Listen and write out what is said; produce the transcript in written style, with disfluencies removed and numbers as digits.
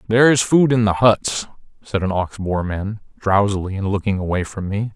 "There is food in the huts," said an ox-boar man, drowsily and looking away from me.